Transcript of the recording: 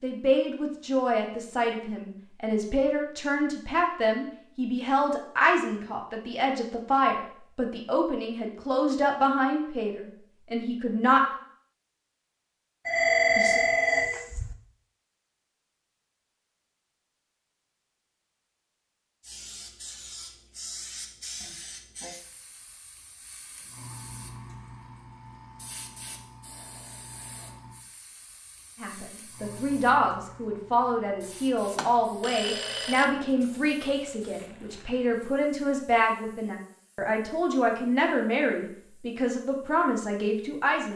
They bayed with joy at the sight of him, and as Peter turned to pat them, he beheld Eisenkopf at the edge of the fire. But the opening had closed up behind Peter, and he could not. The 3 dogs, who had followed at his heels all the way, now became 3 cakes again, which Peter put into his bag with the knife. I told you I could never marry, because of the promise I gave to Eisenkopf.